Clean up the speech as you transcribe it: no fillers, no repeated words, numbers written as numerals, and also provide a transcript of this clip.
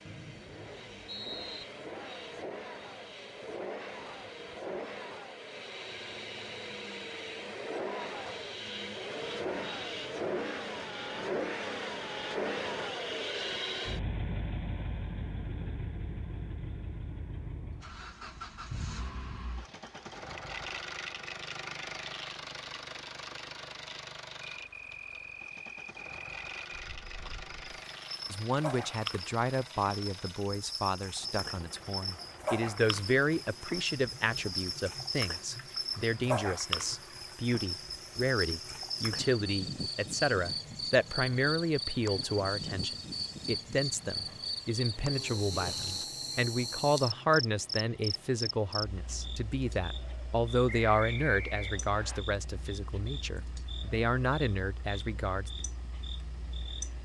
One which had the dried-up body of the boy's father stuck on its horn. It is those very appreciative attributes of things, their dangerousness, beauty, rarity, utility, etc., that primarily appeal to our attention. It dents them, is impenetrable by them, and we call the hardness then a physical hardness, to be that, although they are inert as regards the rest of physical nature, they are not inert as regards